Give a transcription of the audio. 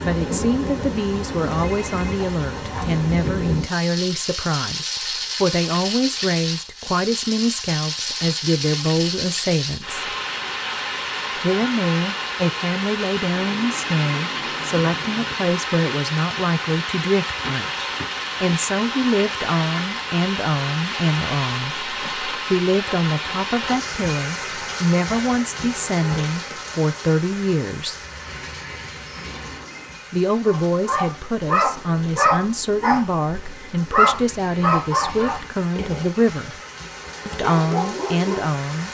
but it seemed that the bees were always on the alert and never entirely surprised, for they always raised quite as many scalps as did their bold assailants. Here and there, a family lay down in the snow, selecting a place where it was not likely to drift much. And so he lived on and on and on. He lived on the top of that pillar, never once descending, for 30 years. The older boys had put us on this uncertain bark and pushed us out into the swift current of the river. On and on